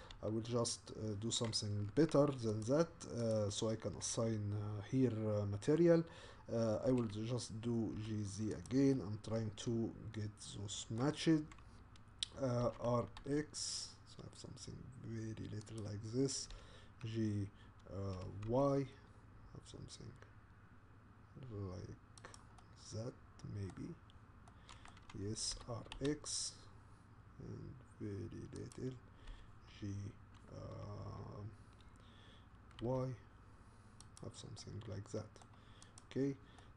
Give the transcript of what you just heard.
I will just do something better than that, so I can assign here material. I will just do GZ again. I'm trying to get those matched. RX, so I have something very little like this. GY, have something like that, maybe. Yes, RX, and very little. GY, have something like that. Okay,